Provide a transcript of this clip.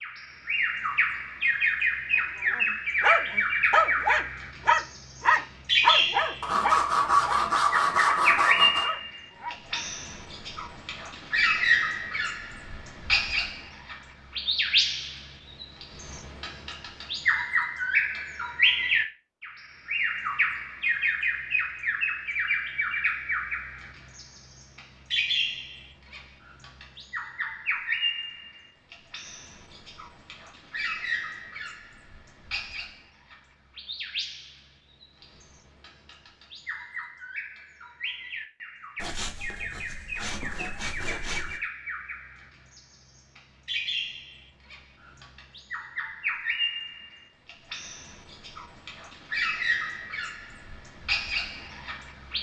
(no speech)